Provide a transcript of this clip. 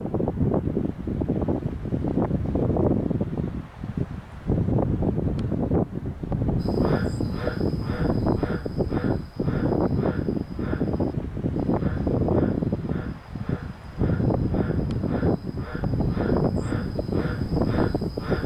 (no speech)